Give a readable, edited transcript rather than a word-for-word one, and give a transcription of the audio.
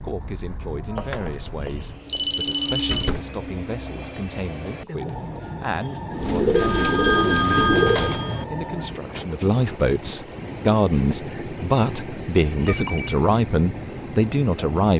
Cork is employed in various ways, but especially for stopping vessels containing liquid and in the construction of lifeboats, gardens, but being difficult to ripen, they do not arrive